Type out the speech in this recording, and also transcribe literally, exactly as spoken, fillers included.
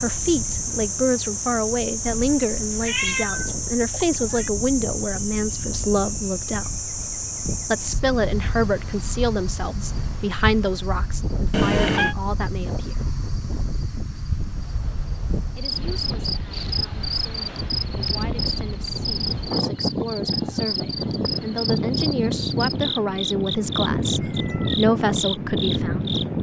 Her feet, like birds from far away that linger in lights of doubt, and her face was like a window where a man's first love looked out. Let Spilett and Herbert conceal themselves behind those rocks and fire on all that may appear. It is useless to have an understanding of the wide extent of sea which the explorers could survey, and though the engineer swept the horizon with his glass, no vessel could be found.